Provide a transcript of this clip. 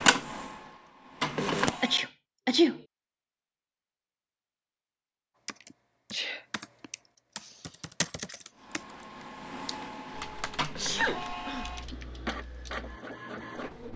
Achoo! Achoo!